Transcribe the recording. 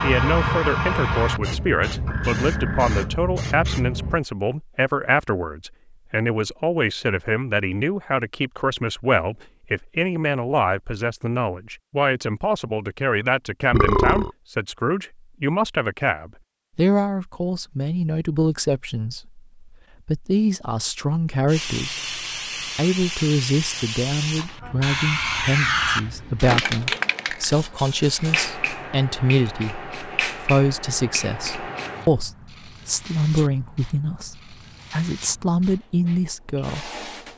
He had no further intercourse with spirits, but lived upon the total abstinence principle ever afterwards, and it was always said of him that he knew how to keep Christmas well, if any man alive possessed the knowledge. "Why, it's impossible to carry that to Camden Town," said Scrooge. "You must have a cab." There are, of course, many notable exceptions, but these are strong characters, able to resist the downward dragging tendencies about them, self-consciousness and timidity, foes to success. Of course, slumbering within us, as it slumbered in this girl,